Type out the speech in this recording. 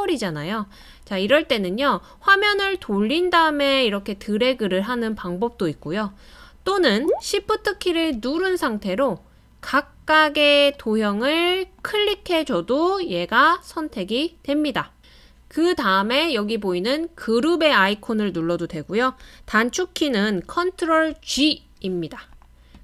이잖아요. 자, 이럴 때는요, 화면을 돌린 다음에 이렇게 드래그를 하는 방법도 있고요. 또는 Shift 키를 누른 상태로 각각의 도형을 클릭해줘도 얘가 선택이 됩니다. 그 다음에 여기 보이는 그룹의 아이콘을 눌러도 되고요. 단축키는 Ctrl G입니다.